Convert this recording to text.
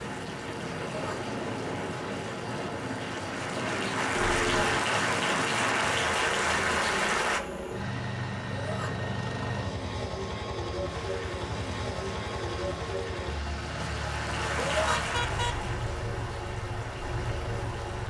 (no speech)